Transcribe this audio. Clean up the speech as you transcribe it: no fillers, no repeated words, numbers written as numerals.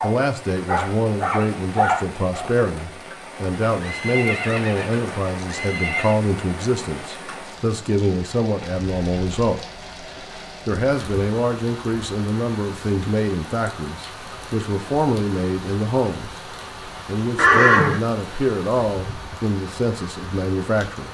The last date was one of great industrial prosperity, and doubtless many ephemeral enterprises had been called into existence, thus giving a somewhat abnormal result. There has been a large increase in the number of things made in factories, which were formerly made in the homes, and which then did not appear at all in the census of manufacturing.